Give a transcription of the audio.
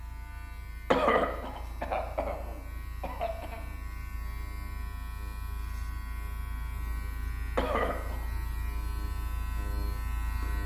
(no speech)